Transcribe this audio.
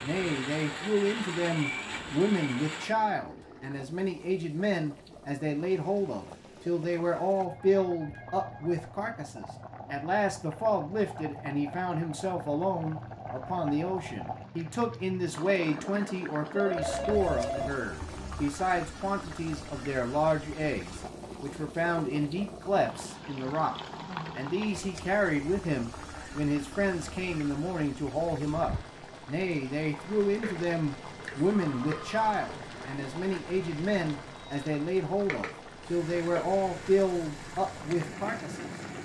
Nay, they threw into them women with child, and as many aged men as they laid hold of, till they were all filled up with carcasses. At last the fog lifted, and he found himself alone upon the ocean. He took in this way 20 or 30 score of the herd, besides quantities of their large eggs, which were found in deep clefts in the rock. And these he carried with him when his friends came in the morning to haul him up. Nay, they threw into them women with child, and as many aged men as they laid hold of, till they were all filled up with carcasses.